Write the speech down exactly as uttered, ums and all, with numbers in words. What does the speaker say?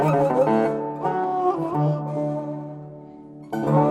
(no speech)